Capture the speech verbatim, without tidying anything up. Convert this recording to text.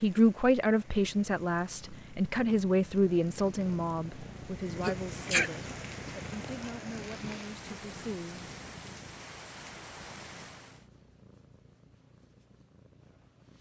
He grew quite out of patience at last, and cut his way through the insulting mob with his rival's saber, but he did not know what measures to pursue.